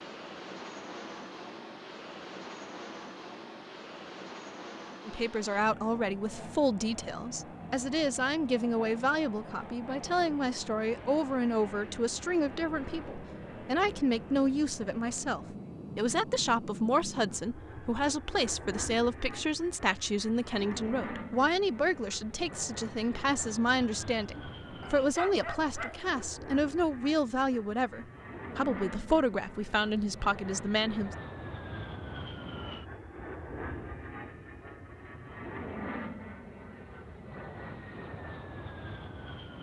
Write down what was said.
Papers are out already with full details. As it is, I'm giving away valuable copy by telling my story over and over to a string of different people, and I can make no use of it myself. It was at the shop of Morse Hudson, who has a place for the sale of pictures and statues in the Kennington Road. Why any burglar should take such a thing passes my understanding, for it was only a plaster cast, and of no real value whatever. Probably the photograph we found in his pocket is the man himself.